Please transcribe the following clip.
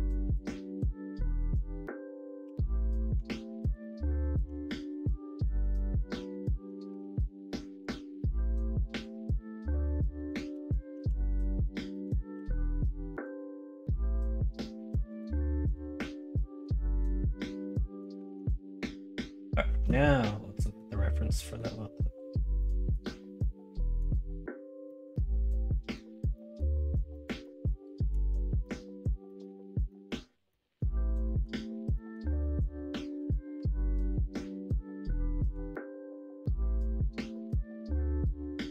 Now let's look at the reference for that one.